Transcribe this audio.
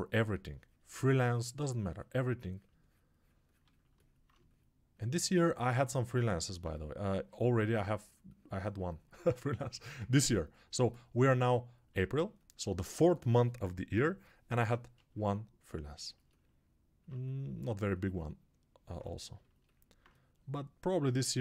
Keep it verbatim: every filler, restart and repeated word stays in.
for everything. Freelance, doesn't matter, everything. And this year I had some freelances, by the way. Uh, already I have, I had one freelance this year. So we are now April, so the fourth month of the year, and I had one freelance. Mm, not very big one uh, also. But probably this year